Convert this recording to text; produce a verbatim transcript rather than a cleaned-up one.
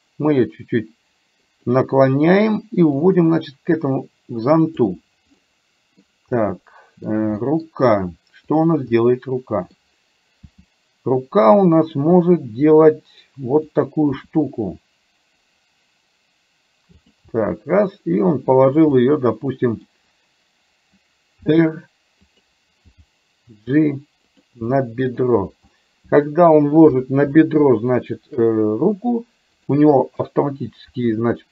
Мы ее чуть-чуть наклоняем и уводим, значит, к этому, к зонту. Так, э, рука. Что у нас делает рука? Рука у нас может делать вот такую штуку. Так, раз, и он положил ее, допустим, R, G на бедро. Когда он ложит на бедро, значит, э, руку, у него автоматически, значит,